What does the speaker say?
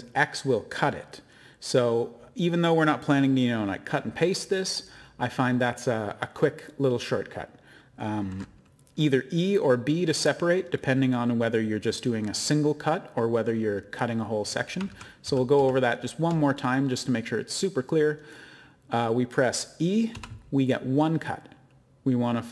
X will cut it. So even though we're not planning to, like cut and paste this, I find that's a quick little shortcut. Either E or B to separate, depending on whether you're just doing a single cut or whether you're cutting a whole section. So we'll go over that just one more time just to make sure it's super clear. We press E, we get one cut. We want to